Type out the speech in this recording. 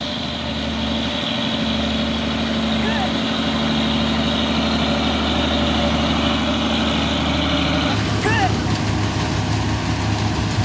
(no speech)